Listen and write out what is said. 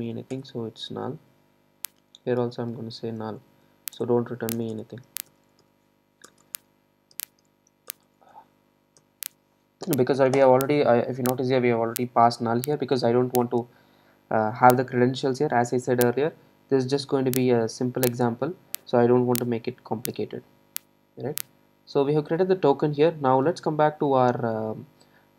me anything, so it's null. Here also I'm going to say null, so don't return me anything, because if you notice here, we have already passed null here, because I don't want to have the credentials here. As I said earlier, this is just going to be a simple example, so I don't want to make it complicated, right? So we have created the token here. Now let's come back to our